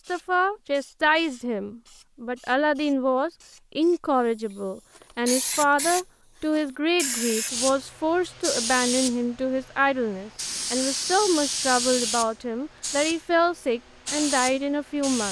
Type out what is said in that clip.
Mustafa chastised him, but Aladdin was incorrigible, and his father, to his great grief, was forced to abandon him to his idleness, and was so much troubled about him that he fell sick and died in a few months.